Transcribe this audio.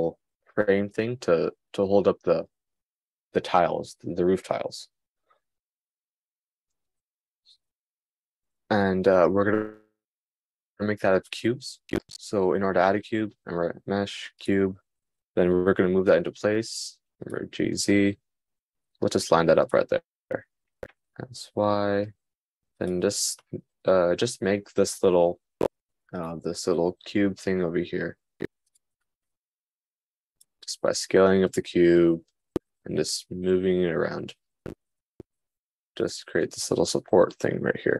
frame thing to hold up the tiles, the roof tiles. And we're going to make that out of cubes. So in order to add a cube, remember mesh, cube, then we're going to move that into place. Remember GZ. Let's just line that up right there. That's Y. Then just make this little cube thing over here. Just by scaling up the cube and just moving it around. Just create this little support thing right here.